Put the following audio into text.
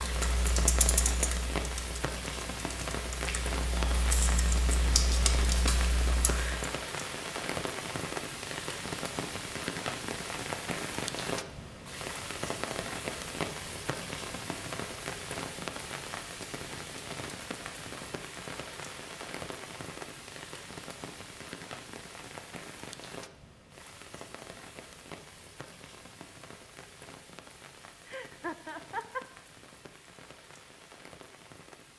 (no speech)